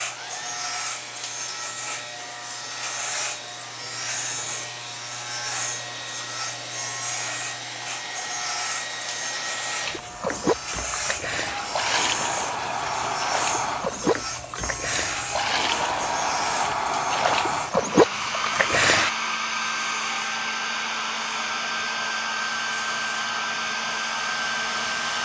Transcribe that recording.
(no speech)